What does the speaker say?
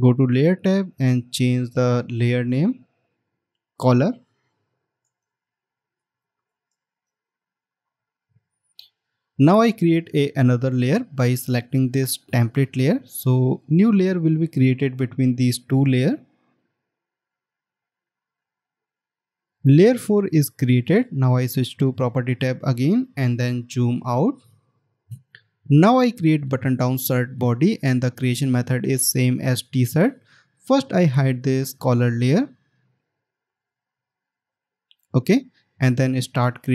Go to layer tab and change the layer name color. Now I create another layer by selecting this template layer. So new layer will be created between these two layers. Layer 4 is created. Now I switch to property tab again and then zoom out. Now I create button down shirt body and the creation method is same as t-shirt. First I hide this collar layer. Okay, and then start creating